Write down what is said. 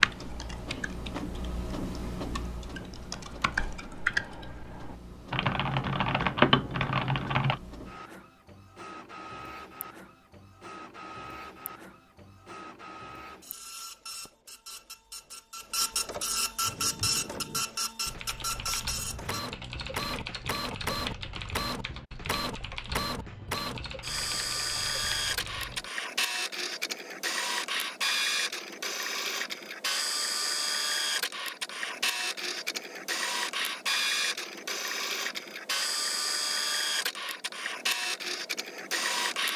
(no speech)